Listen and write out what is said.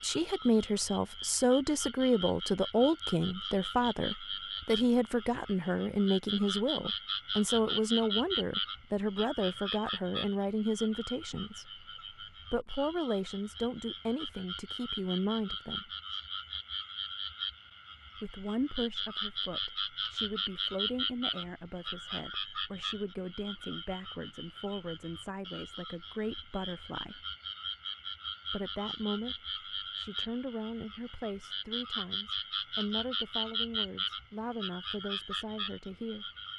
She had made herself so disagreeable to the old king, their father, that he had forgotten her in making his will, and so it was no wonder that her brother forgot her in writing his invitations. But poor relations don't do anything to keep you in mind of them. With one push of her foot, she would be floating in the air above his head, or she would go dancing backwards and forwards and sideways like a great butterfly. But at that moment, she turned around in her place 3 times and muttered the following words, loud enough for those beside her to hear.